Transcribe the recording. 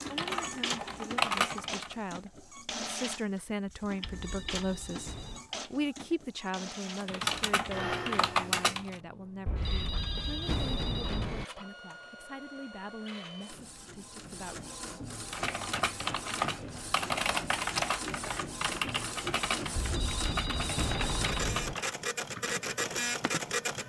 I went into town to deliver my sister's child. My sister in a sanatorium for tuberculosis. We to keep the child until her mother is cured, but I fear for what I hear that will never be. My little baby will be towards 10 o'clock, excitedly babbling and messy statistics about